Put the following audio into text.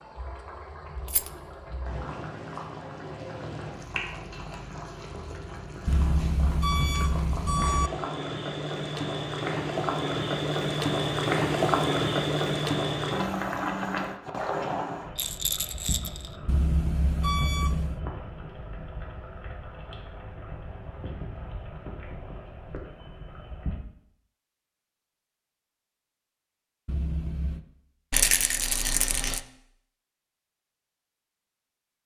(no speech)